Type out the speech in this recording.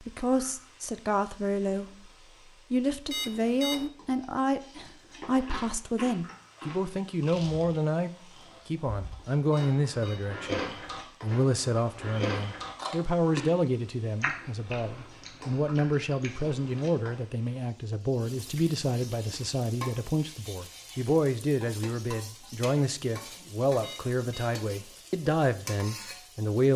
"Because," said Garth very low, "you lifted the veil, and I passed within." "You both think you know more than I? Keep on. I'm going in this other direction." And Willis set off to run again. "Their power is delegated to them as a body, and what number shall be present in order that they may act as a board is to be decided by the society that appoints the board." We boys did as we were bid, drawing the skiff well up clear of the tideway. It dived then, and the whale